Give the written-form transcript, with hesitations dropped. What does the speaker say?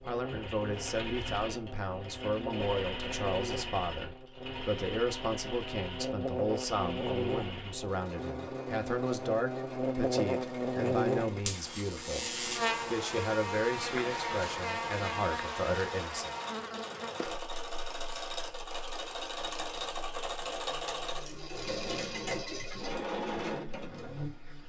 Parliament voted £70,000 for a memorial to Charles's father, but the irresponsible king spent the whole sum on the women who surrounded him. Catherine was dark, petite, and by no means beautiful, yet she had a very sweet expression and a heart of utter innocence.